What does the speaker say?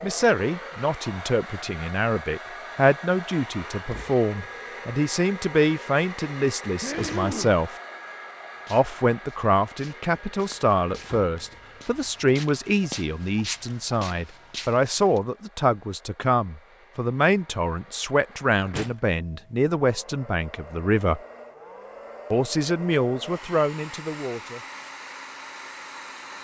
Mysseri, not interpreting in Arabic, had no duty to perform, and he seemed to be faint and listless as myself. Off went the craft in capital style at first, for the stream was easy on the eastern side, but I saw that the tug was to come, for the main torrent swept round in a bend near the western bank of the river. Horses and mules were thrown into the water.